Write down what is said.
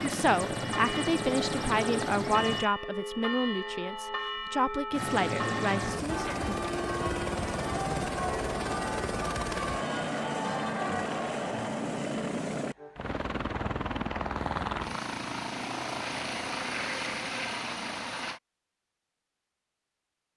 So, after they finish depriving our water drop of its mineral nutrients, the droplet gets lighter and rises to the surface.